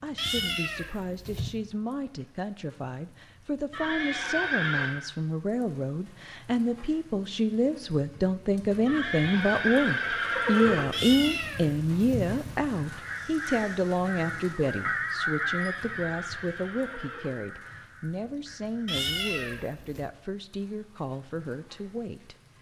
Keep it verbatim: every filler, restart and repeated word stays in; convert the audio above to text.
I shouldn't be surprised if she's mighty countrified, for the farm is several miles from a railroad, and the people she lives with don't think of anything but work. Year in and year out. He tagged along after Betty, switching at the grass with a whip he carried, never saying a word after that first eager call for her to wait.